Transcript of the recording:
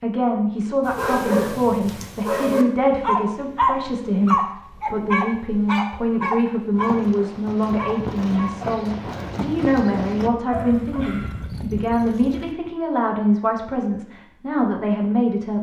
Again, he saw that coffin before him, the hidden dead figure so precious to him, but the weeping, poignant grief of the morning was no longer aching in his soul. "Do you know, Mary, what I've been thinking?" He began, immediately thinking aloud in his wife's presence, now that they had made it up.